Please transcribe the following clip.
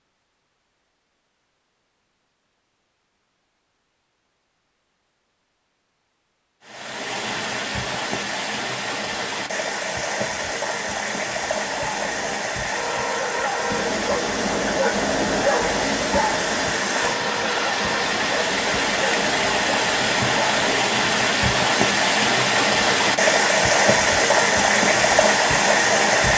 (no speech)